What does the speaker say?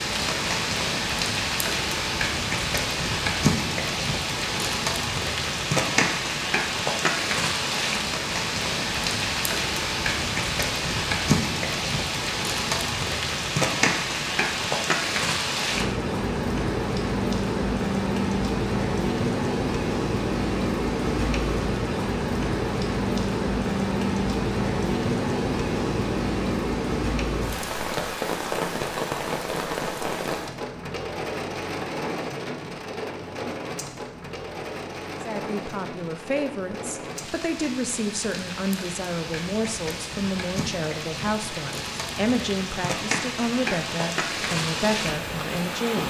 Popular favorites, but they did receive certain undesirable morsels from the more charitable housewives. Emma Jane practiced it on Rebecca, and Rebecca on Emma Jane.